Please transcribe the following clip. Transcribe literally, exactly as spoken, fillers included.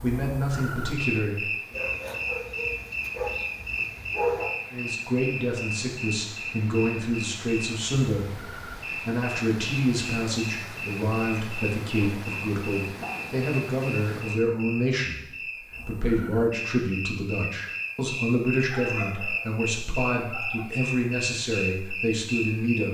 We meant nothing particular. There's great death and sickness in going through the Straits of Sunda, and after a tedious passage, arrived at the Cape of Good Hope. They have a governor of their own nation, but paid large tribute to the Dutch. On the British government and were supplied with every necessary they stood in need of.